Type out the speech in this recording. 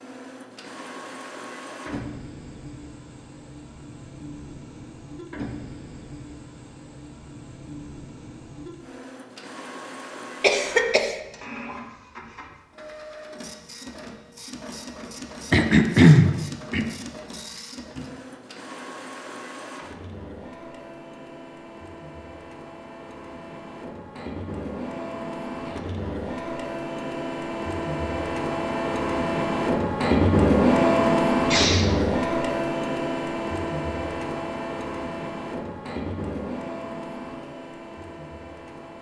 (no speech)